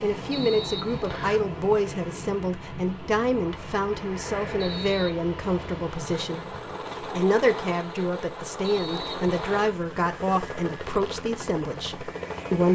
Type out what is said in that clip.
In a few minutes a group of idle boys had assembled, and Diamond found himself in a very uncomfortable position. Another cab drew up at the stand, and the driver got off and approached the assemblage.